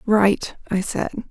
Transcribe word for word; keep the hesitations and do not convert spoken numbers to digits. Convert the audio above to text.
"Right," I said.